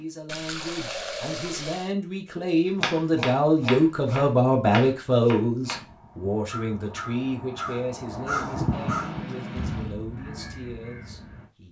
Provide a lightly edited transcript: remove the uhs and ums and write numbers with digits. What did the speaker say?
He's a language, and his land we claim from the dull yoke of her barbaric foes. Watering the tree which bears his name is aimed with his melodious tears.